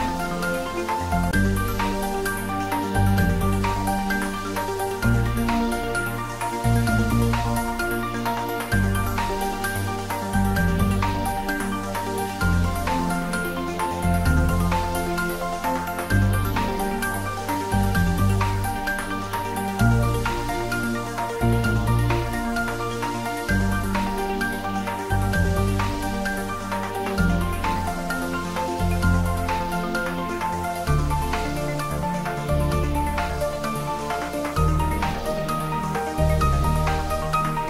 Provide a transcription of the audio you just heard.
(no speech)